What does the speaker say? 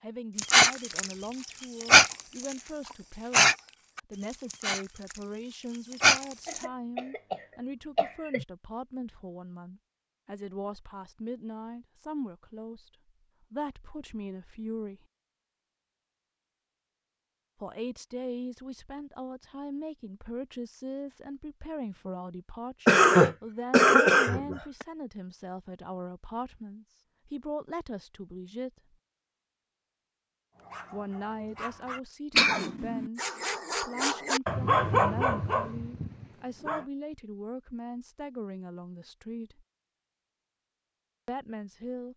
Having decided on a long tour, we went first to Paris. The necessary preparations required time, and we took a furnished apartment for 1 month. As it was past midnight, some were closed. That put me in a fury. For 8 days we spent our time making purchases and preparing for our departure. Then a man presented himself at our apartments. He brought letters to Brigitte. One night, as I was seated on the bench, plunged in thoughtful melancholy, I saw a belated workman staggering along the street. Batman's Hill